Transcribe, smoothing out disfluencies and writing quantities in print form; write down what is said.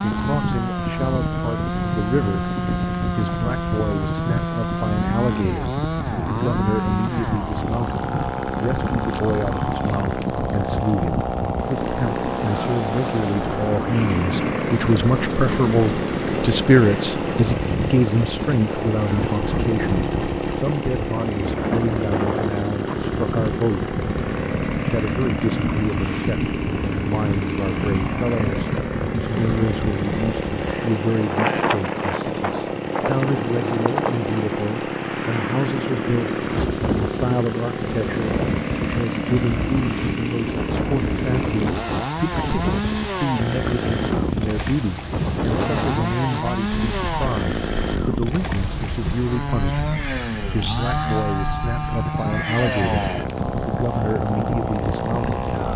and crossing shallow part of the river, his black boy was snapped up by an alligator. The governor immediately dismounted, rescued the boy out of its mouth, and slew him. This attempt I served regularly to all hands, which was much preferable to spirits, as it gave them strength without intoxication. Some dead bodies floating down the canal struck our boat, which had a very disagreeable effect on the minds of our brave fellows, whose nerves were reduced to a very weak state from sickness. The town is regular and beautiful, and the houses are built in a style of architecture which has given boost to the most sportive fancies, who think it to be negligent in their duty, and suffer the main body to be surprised. The delinquents are severely punished. His black boy was snapped up by an alligator. The governor immediately dismounted,